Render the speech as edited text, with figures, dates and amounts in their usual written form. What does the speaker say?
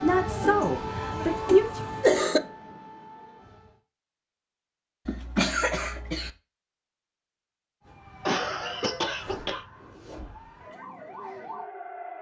Not so. The future.